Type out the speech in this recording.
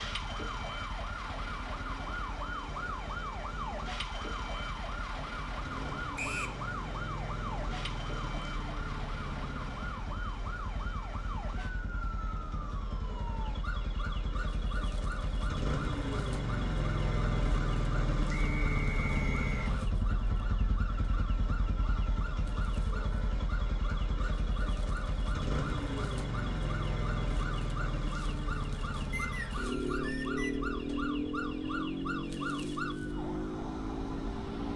(no speech)